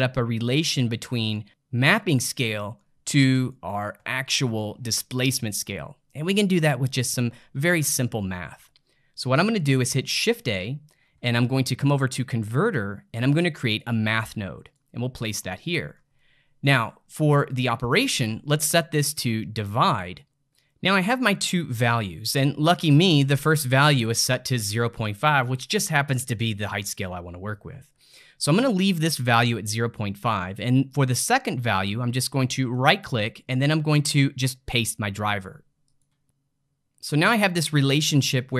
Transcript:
up a relation between mapping scale to our actual displacement scale. And we can do that with just some very simple math. So what I'm going to do is hit Shift-A, and I'm going to come over to Converter, and I'm going to create a math node, and we'll place that here. Now, for the operation, let's set this to divide. Now I have my two values, and lucky me, the first value is set to 0.5, which just happens to be the height scale I want to work with. So I'm going to leave this value at 0.5, and for the second value, I'm just going to right-click, and then I'm going to just paste my driver. So now I have this relationship where